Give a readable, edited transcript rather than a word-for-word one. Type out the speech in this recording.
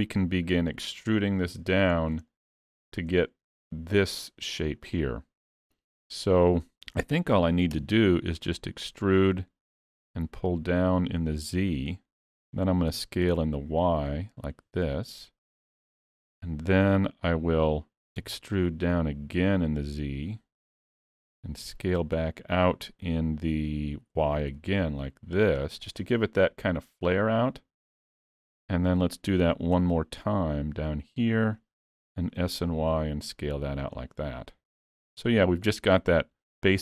we can begin extruding this down to get this shape here. So I think all I need to do is just extrude and pull down in the Z. Then I'm going to scale in the Y like this. And then I will extrude down again in the Z and scale back out in the Y again like this, just to give it that kind of flare out. And then let's do that one more time down here, and S and Y, and scale that out like that. So yeah, we've just got that